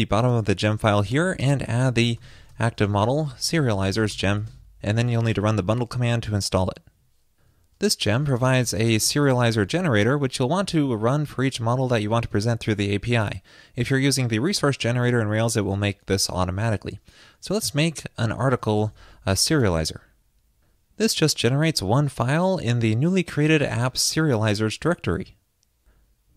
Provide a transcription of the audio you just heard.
the bottom of the gem file here and add the active model serializers gem, and then you'll need to run the bundle command to install it. This gem provides a serializer generator which you'll want to run for each model that you want to present through the API. If you're using the resource generator in Rails, it will make this automatically. So let's make an article serializer. This just generates one file in the newly created app serializers directory.